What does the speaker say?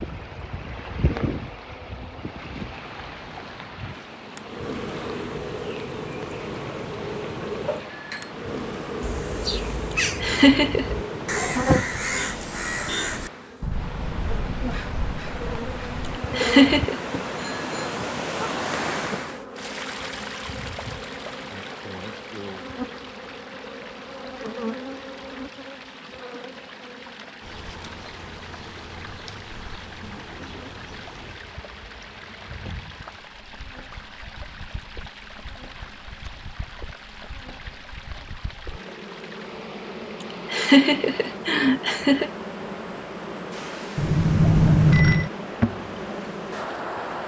(no speech)